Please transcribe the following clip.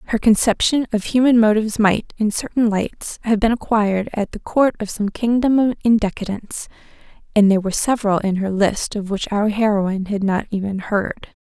Her conception of human motives might, in certain lights, have been acquired at the court of some kingdom in decadence, and there were several in her list of which our heroine had not even heard.